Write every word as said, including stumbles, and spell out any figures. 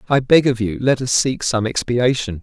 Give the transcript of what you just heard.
I beg of you, let us seek some expiation.